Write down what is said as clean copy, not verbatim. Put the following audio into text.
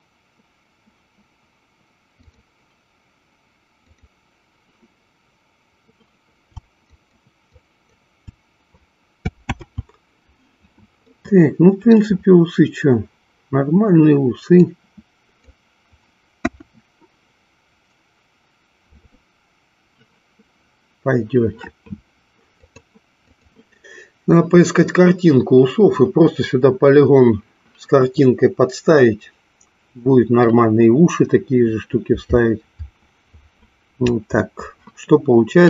Так, ну в принципе усы что? Нормальные усы. Пойдет. Надо поискать картинку усов и просто сюда полигон с картинкой подставить. Будет нормальные уши, такие же штуки вставить. Вот так. Что получается?